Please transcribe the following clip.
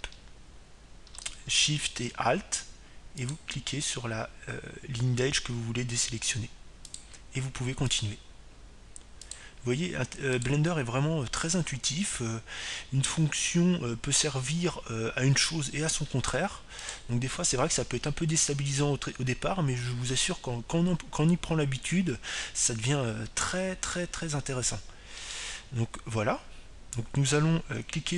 Shift et Alt, et vous cliquez sur la ligne d'edge que vous voulez désélectionner. Et vous pouvez continuer. Vous voyez, Blender est vraiment très intuitif. Une fonction peut servir à une chose et à son contraire. Donc des fois c'est vrai que ça peut être un peu déstabilisant au départ, mais je vous assure quand on y prend l'habitude, ça devient très intéressant. Donc voilà. Donc nous allons cliquer